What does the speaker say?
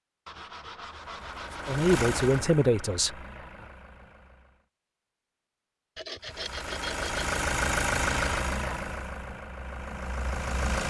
Unable to intimidate us.